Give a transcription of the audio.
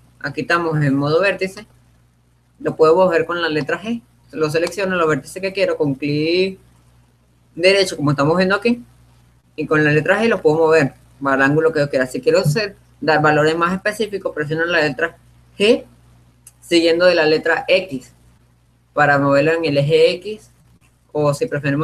Aquí estamos en modo vértice. Lo puedo ver con la letra G. Lo selecciono los vértices que quiero con clic derecho, como estamos viendo aquí. Y con la letra G lo puedo mover para el ángulo que yo quiera. Si quiero dar valores más específicos, presiono la letra G siguiendo de la letra X para moverlo en el eje X. O si preferimos